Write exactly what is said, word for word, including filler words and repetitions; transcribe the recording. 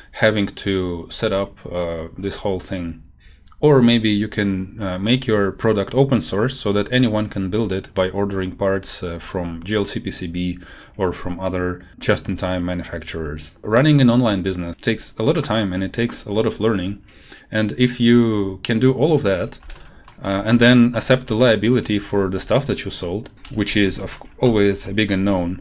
having to set up uh, this whole thing. Or maybe you can uh, make your product open source so that anyone can build it by ordering parts uh, from G L C P C B or from other just-in-time manufacturers. Running an online business takes a lot of time and it takes a lot of learning. And if you can do all of that uh, and then accept the liability for the stuff that you sold, which is of always a big unknown,